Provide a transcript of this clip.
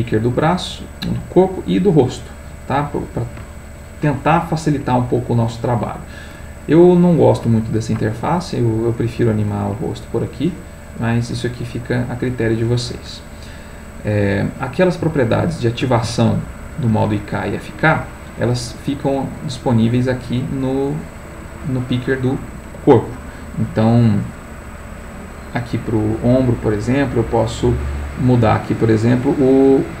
do braço, do corpo e do rosto, tá? Para tentar facilitar um pouco o nosso trabalho. Eu não gosto muito dessa interface, eu prefiro animar o rosto por aqui, mas isso aqui fica a critério de vocês. Aquelas propriedades de ativação do modo IK e FK, elas ficam disponíveis aqui no picker do corpo. Então, aqui para o ombro, por exemplo, eu posso mudar aqui, por exemplo,